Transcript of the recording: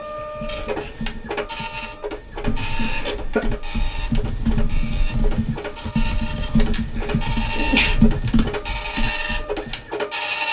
(no speech)